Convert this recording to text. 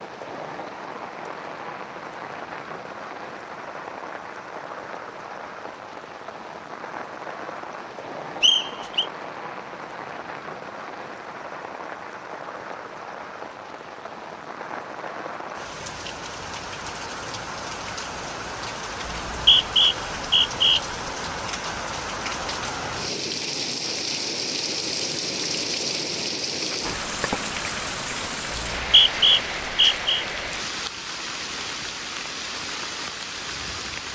(no speech)